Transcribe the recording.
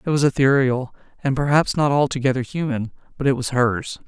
It was ethereal, and perhaps not altogether human, but it was hers.